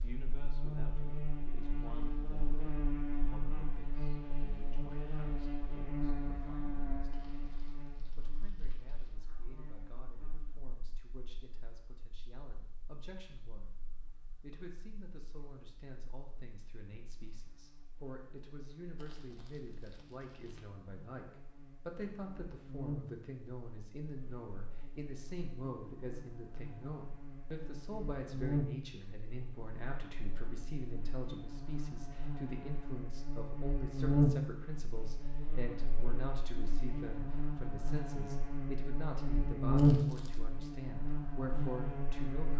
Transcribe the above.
The universe without me is one long hollow abyss in which my house falls to the farthest end. But primary matter was created by God under the forms to which it has potentiality. Objection 1. It would seem that the soul understands all things through innate species. For it was universally admitted that like is known by like. But they thought that the form of the thing known is in the knower in the same mode as in the thing known. If the soul by its very nature had an inborn aptitude for receiving intelligible species through the influence of only certain separate principles, and were not to receive them from the senses, it would not need the body in order to understand. Wherefore to no